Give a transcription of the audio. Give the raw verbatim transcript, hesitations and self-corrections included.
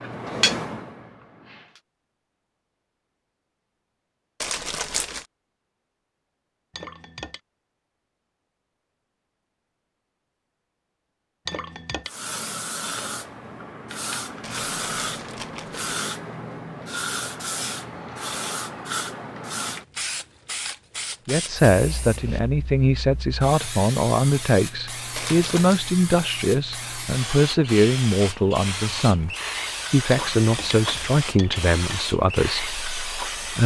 Yet says that in anything he sets his heart upon or undertakes, he is the most industrious and persevering mortal under the sun. Effects are not so striking to them as to others.